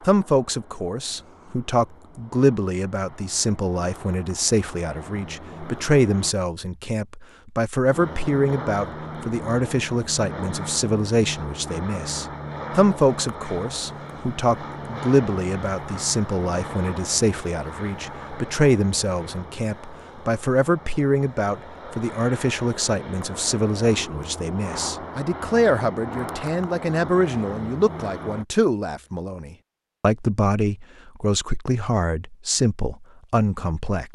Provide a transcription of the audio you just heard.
Some folks, of course, who talk glibly about the simple life when it is safely out of reach, betray themselves in camp by forever peering about for the artificial excitements of civilization which they miss. Some folks, of course, who talk glibly about the simple life when it is safely out of reach, betray themselves in camp by forever peering about for the artificial excitements of civilization which they miss. "I declare, Hubbard, you're tanned like an aboriginal, and you look like one, too," laughed Maloney. Like the body, grows quickly hard, simple, uncomplex.